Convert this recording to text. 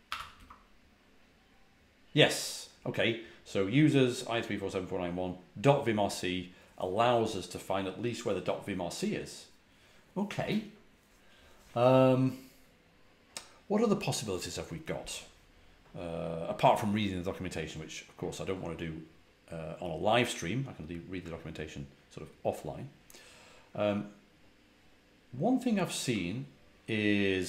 Yes, okay, so users i347491.vimrc allows us to find at least where the .vimrc is. Okay. What other possibilities have we got? Apart from reading the documentation, which of course I don't want to do on a live stream. I can read the documentation sort of offline. One thing I've seen is